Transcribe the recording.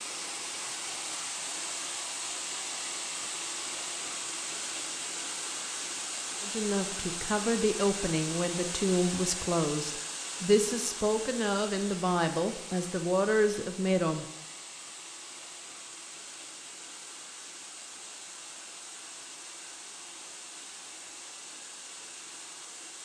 Enough to cover the opening when the tomb was closed. This is spoken of in the Bible as the waters of Merom.